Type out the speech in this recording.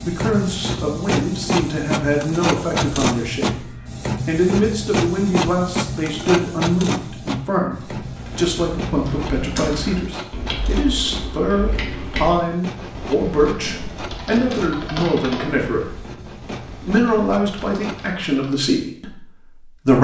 The currents of wind seemed to have had no effect upon their shape, and in the midst of the windy blasts they stood unmoved and firm, just like a clump of petrified cedars. It is fir, pine, or birch, and other northern coniferæ, mineralized by the action of the sea.